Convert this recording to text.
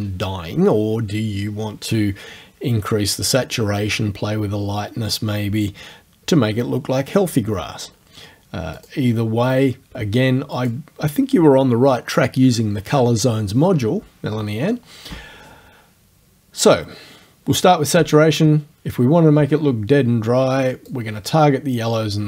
dying, or do you want to increase the saturation, play with the lightness maybe to make it look like healthy grass? Either way, again, I think you were on the right track using the Color Zones module, Melanie Ann. So we'll start with saturation. If we want to make it look dead and dry, we're going to target the yellows and